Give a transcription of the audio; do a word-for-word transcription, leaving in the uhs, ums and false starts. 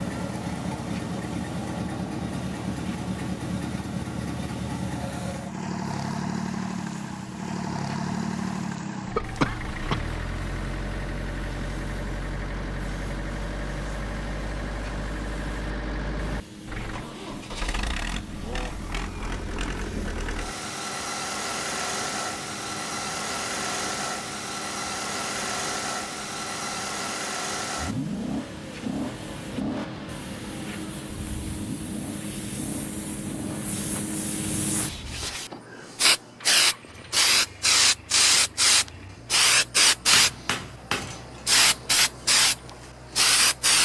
(no speech)